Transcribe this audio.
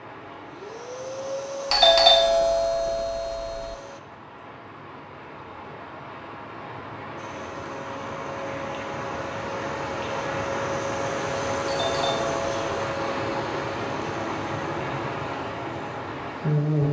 Mm,